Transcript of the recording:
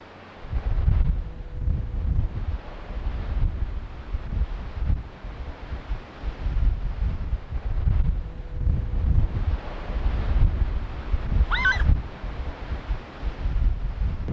(no speech)